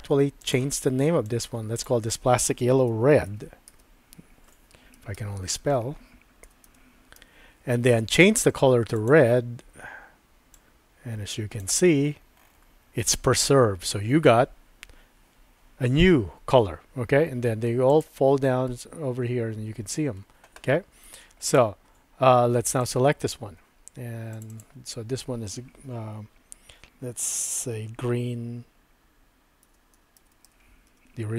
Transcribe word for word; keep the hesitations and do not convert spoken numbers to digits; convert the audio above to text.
actually changed the name of this one. Let's call this plastic yellow red. If I can only spell. And then change the color to red. And as you can see, it's preserved. So you got a new color, okay? And then they all fall down over here and you can see them, okay? So uh, let's now select this one. And so this one is, uh, let's say green, the original.